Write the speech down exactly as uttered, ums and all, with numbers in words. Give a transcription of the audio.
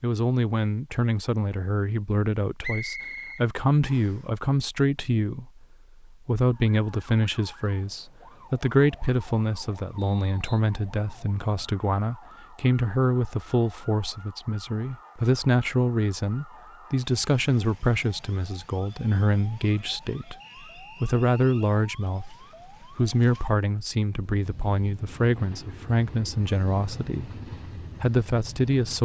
It was only when, turning suddenly to her, he blurted out twice, "I've come to you. I've come straight to you," without being able to finish his phrase, that the great pitifulness of that lonely and tormented death in Costaguana came to her with the full force of its misery. For this natural reason, these discussions were precious to Missus Gold in her engaged state, with a rather large mouth, whose mere parting seemed to breathe upon you the fragrance of frankness and generosity. Had the fastidious